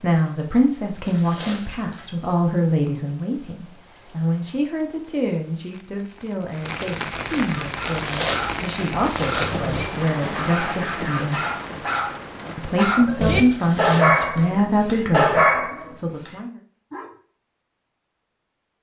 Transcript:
Now the Princess came walking past with all her ladies in waiting, and when she heard the tune she stood still and gave a keen whistle, for she also could play, whereas the rest was studying. They placed themselves in front and then spread out their dresses, so the swineherd